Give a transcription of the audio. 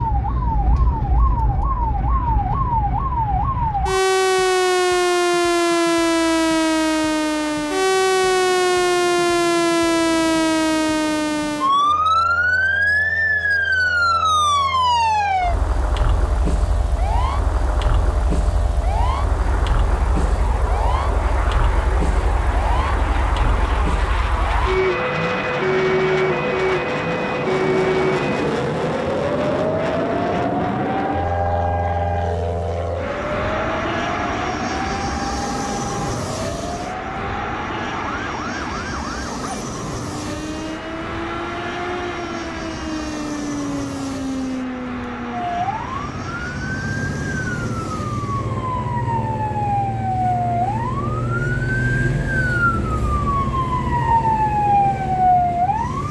(no speech)